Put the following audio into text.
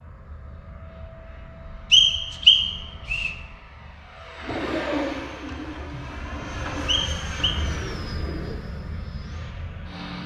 (no speech)